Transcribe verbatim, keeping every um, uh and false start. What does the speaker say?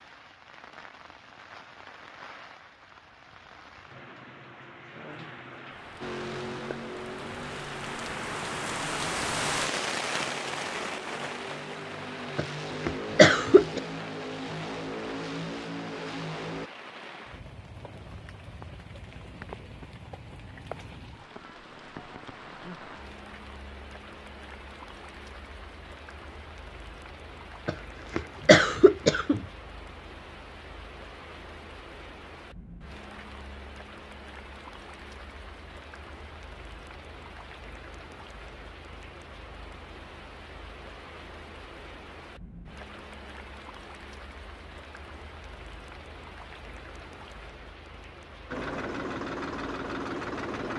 (no speech)